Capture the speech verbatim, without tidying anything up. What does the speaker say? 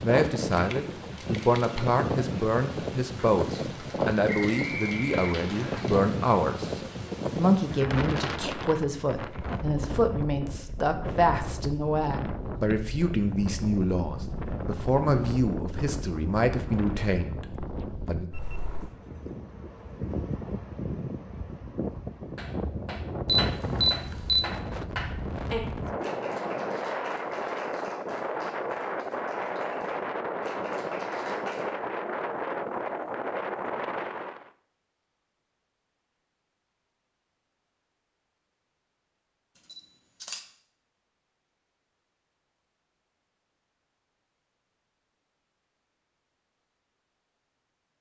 They've decided that Bonaparte has burned his boats, and I believe that we are ready to burn ours." Monkey gave the image a kick with his foot, and his foot remained stuck fast in the wag. By refuting these new laws, the former view of history might have been retained, but